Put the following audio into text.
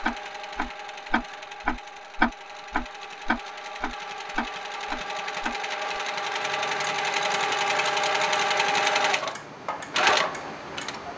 (no speech)